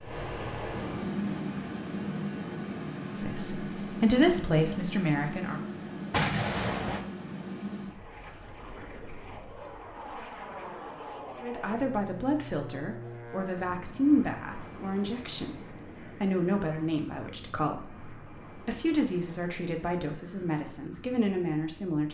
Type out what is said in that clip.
And to this place Mr. Merrick and Arthur. Either by the blood filter or the vaccine bath or injection. I know no better name by which to call it. A few diseases are treated by doses of medicines given in a manner similar to